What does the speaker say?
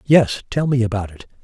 Yes, tell me about it.